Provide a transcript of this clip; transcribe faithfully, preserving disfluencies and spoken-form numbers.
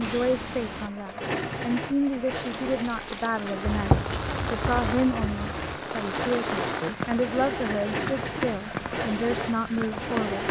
joyous face on that, and seemed as if she heeded not the battle of the knights, but saw him only, that he feared her, and his love for her stood still, and durst not move forward.